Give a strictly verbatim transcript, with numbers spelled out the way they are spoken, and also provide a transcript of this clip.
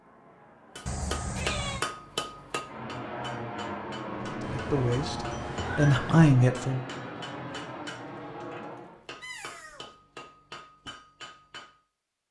The waist and eyeing it from